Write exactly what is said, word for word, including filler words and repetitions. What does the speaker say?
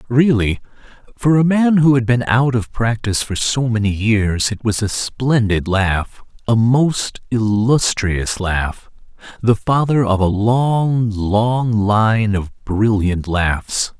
Really, for a man who had been out of practice for so many years, it was a splendid laugh, a most illustrious laugh, the father of a long, long line of brilliant laughs.